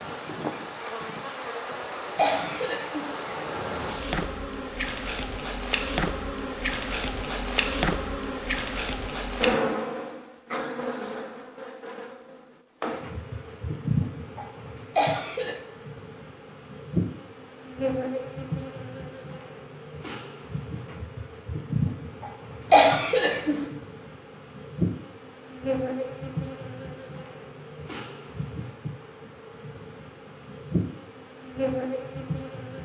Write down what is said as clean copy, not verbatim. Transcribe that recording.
(no speech)